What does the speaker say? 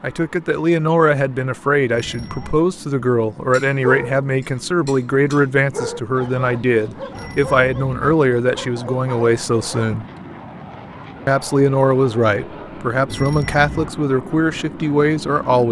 I took it that Leonora had been afraid I should propose to the girl, or at any rate have made considerably greater advances to her than I did, if I had known earlier that she was going away so soon. Perhaps Leonora was right. Perhaps Roman Catholics with their queer, shifty ways are always